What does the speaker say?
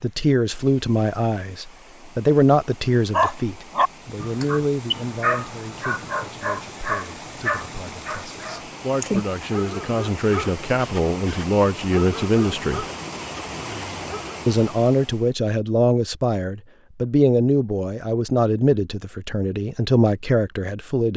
The tears flew to my eyes, but they were not the tears of defeat. They were merely the involuntary tribute which nature paid to the departed princess. Large production is the concentration of capital into large units of industry. It was an honor to which I had long aspired, but being a new boy, I was not admitted to the fraternity until my character had fully